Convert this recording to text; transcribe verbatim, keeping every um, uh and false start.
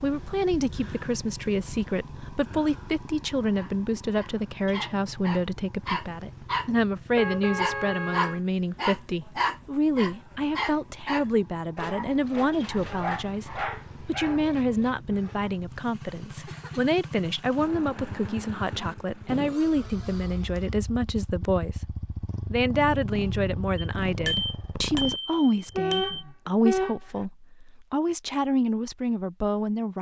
We were planning to keep the Christmas tree a secret, but fully fifty children have been boosted up to the carriage house window to take a peep at it. And I'm afraid the news is spread among the remaining fifty. Really, I have felt terribly bad about it and have wanted to apologize, but your manner has not been inviting of confidence. When they had finished, I warmed them up with cookies and hot chocolate, and I really think the men enjoyed it as much as the boys. They undoubtedly enjoyed it more than I did. She was always gay, always hopeful, always chattering and whispering of her beau and their